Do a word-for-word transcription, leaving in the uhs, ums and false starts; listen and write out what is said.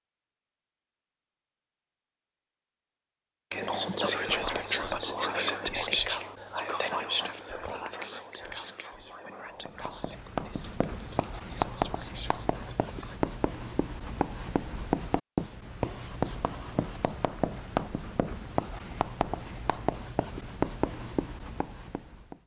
Some serious business activities I find